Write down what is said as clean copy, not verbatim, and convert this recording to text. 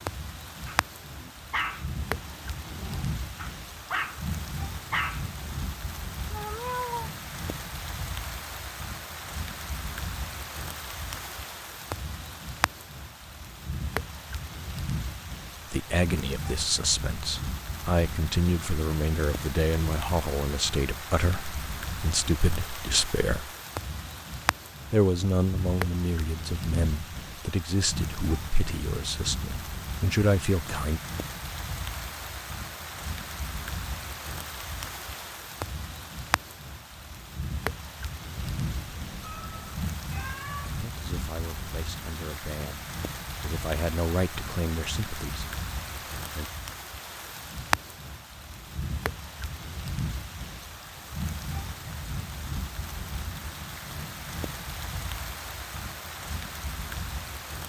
The agony of this suspense. I continued for the remainder of the day in my hovel in a state of utter and stupid despair. There was none among the myriads of men that existed who would pity or assist me, and should I feel kind? I felt as if I were placed under a ban, as if I had no right to claim their sympathies.